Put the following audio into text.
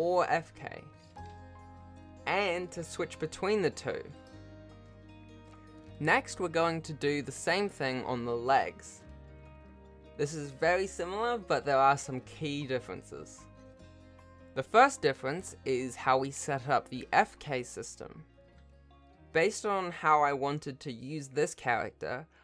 or FK, and to switch between the two. Next, we're going to do the same thing on the legs. This is very similar, but there are some key differences. The first difference is how we set up the FK system. Based on how I wanted to use this character,